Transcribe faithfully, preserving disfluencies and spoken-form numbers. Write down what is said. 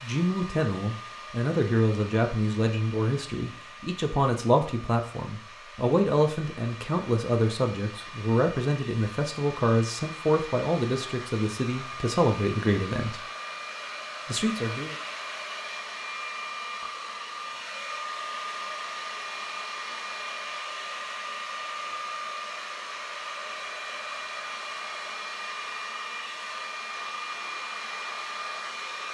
Jimmu Tenno, and other heroes of Japanese legend or history, each upon its lofty platform. A white elephant and countless other subjects were represented in the festival cars sent forth by all the districts of the city to celebrate the great event. The streets are good.